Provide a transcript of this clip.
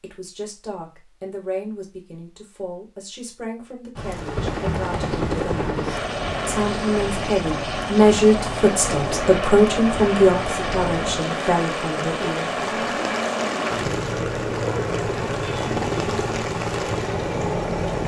It was just dark, and the rain was beginning to fall as she sprang from the carriage and darted into the house. Sounding heavy, measured footsteps approaching from the opposite direction fell upon her ear.